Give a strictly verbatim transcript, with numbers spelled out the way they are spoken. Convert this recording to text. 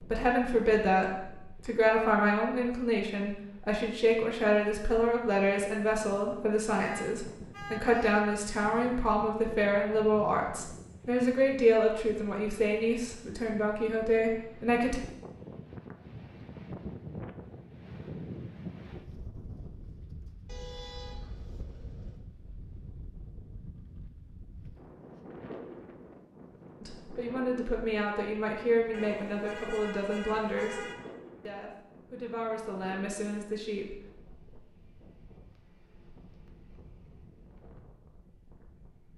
But heaven forbid that, to gratify my own inclination, I should shake or shatter this pillar of letters and vessel for the sciences, and cut down this towering palm of the fair and liberal arts. There is a great deal of truth in what you say, niece, returned Don Quixote, and I could t- But you wanted to put me out that you might hear me make another couple of dozen blunders. Death, who devours the lamb as soon as the sheep.